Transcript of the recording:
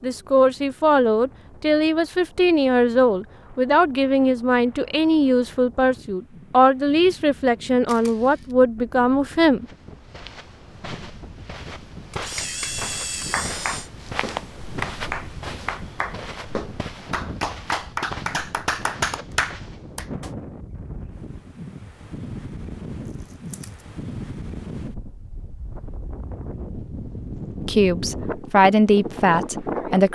This course he followed till he was 15 years old, without giving his mind to any useful pursuit, or the least reflection on what would become of him. Cubes, fried in deep fat, and the